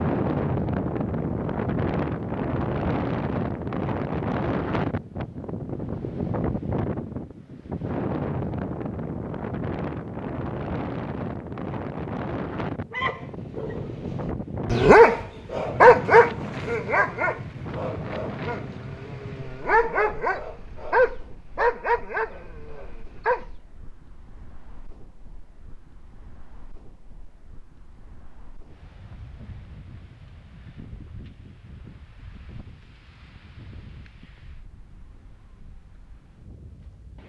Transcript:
(no speech)